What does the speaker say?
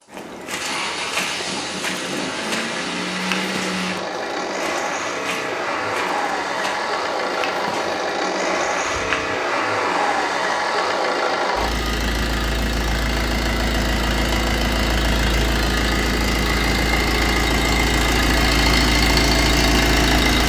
(no speech)